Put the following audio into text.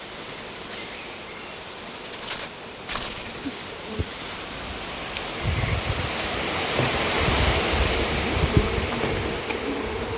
(no speech)